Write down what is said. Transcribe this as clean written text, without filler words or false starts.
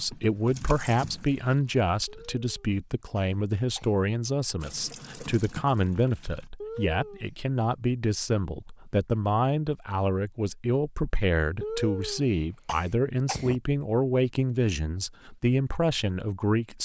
it would perhaps be unjust to dispute the claim of the historian Zosimus to the common benefit. Yet it cannot be dissembled that the mind of Alaric was ill prepared to receive, either in sleeping or waking visions, the impression of Greek